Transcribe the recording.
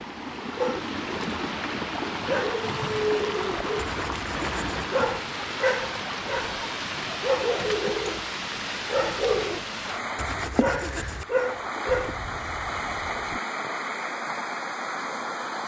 (no speech)